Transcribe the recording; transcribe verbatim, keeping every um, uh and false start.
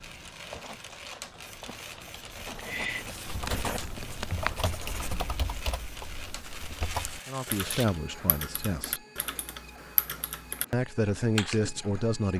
Cannot be established by this test. The fact that a thing exists or does not